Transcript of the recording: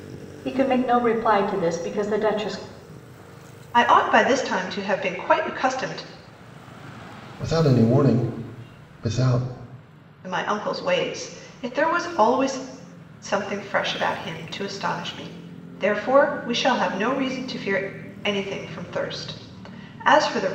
He could make no reply to this because the Duchess... I ought by this time to have been quite accustomed. Without any warning, without... my uncle's ways, yet there was always something fresh about him to astonish me. Therefore, we shall have no reason to fear anything from thirst. As for the